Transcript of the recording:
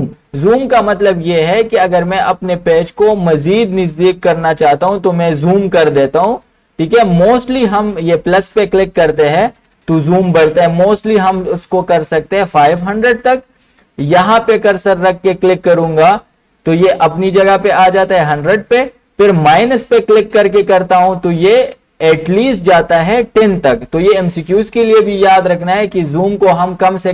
Zoom का मतलब यह है कि अगर मैं अपने पेज को मजीद नजदीक करना चाहता हूं तो मैं जूम कर देता हूं, ठीक है। मोस्टली हम ये प्लस पे क्लिक करते हैं तो जूम बढ़ता है, मोस्टली हम उसको कर सकते हैं 500 तक। यहां पे कर्सर रख के क्लिक करूंगा तो ये अपनी जगह पे आ जाता है 100 पे, फिर माइनस पे क्लिक करके करता हूं तो ये एटलीस्ट जाता है 10 तक। तो ये एमसीक्यूज के लिए भी याद रखना है कि जूम को हम कम से